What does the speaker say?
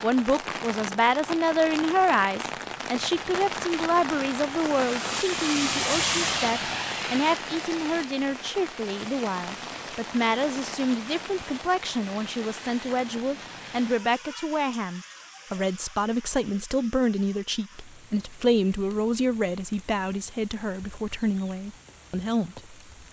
One book was as bad as another in her eyes, and she could have seen the libraries of the world sinking into ocean's depths, and have eaten her dinner cheerfully the while. But matters assumed a different complexion when she was sent to Edgewood, and Rebecca to Wareham. A red spot of excitement still burned in either cheek, and it flamed to a rosier red as he bowed his head to her before turning away, unhelmed.